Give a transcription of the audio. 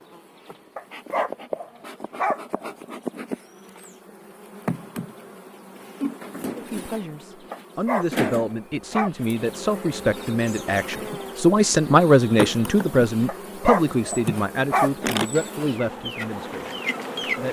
Pleasures. Under this development, it seemed to me that self-respect demanded action, so I sent my resignation to the president, publicly stated my attitude, and regretfully left his administration.